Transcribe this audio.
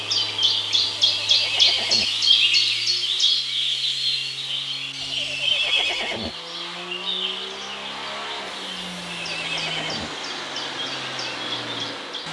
(no speech)